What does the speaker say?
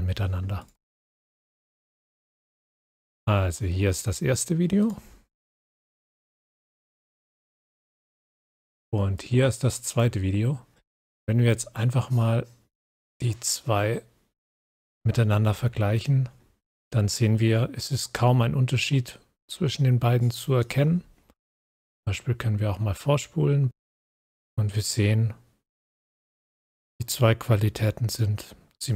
miteinander. Also hier ist das erste Video. Und hier ist das zweite Video. Wenn wir jetzt einfach mal die zwei miteinander vergleichen, dann sehen wir, es ist kaum ein Unterschied zwischen den beiden zu erkennen. Zum Beispiel können wir auch mal vorspulen und wir sehen, die zwei Qualitäten sind